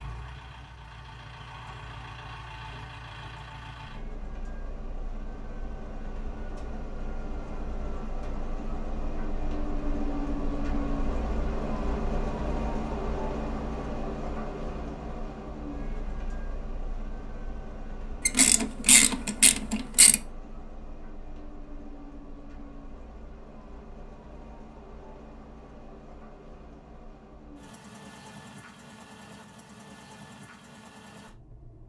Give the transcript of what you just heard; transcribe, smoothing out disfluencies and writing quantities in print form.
(no speech)